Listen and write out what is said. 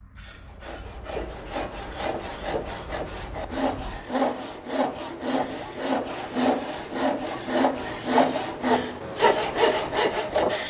(no speech)